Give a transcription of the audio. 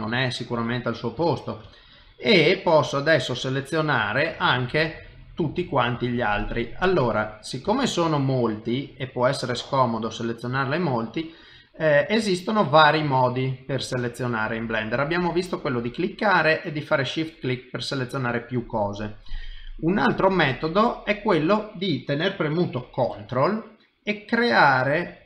non è sicuramente al suo posto, e posso adesso selezionare anche tutti quanti gli altri. Allora, siccome sono molti e può essere scomodo selezionarli molti, esistono vari modi per selezionare in Blender. Abbiamo visto quello di cliccare e di fare shift click per selezionare più cose. Un altro metodo è quello di tenere premuto CTRL e creare